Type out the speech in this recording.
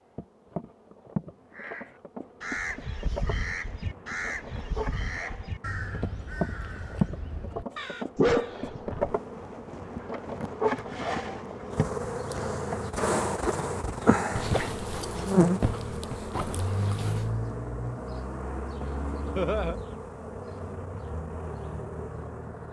(no speech)